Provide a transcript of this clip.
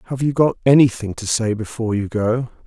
Have you got anything to say before you go?